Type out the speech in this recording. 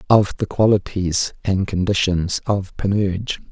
of the qualities and conditions of Panurge.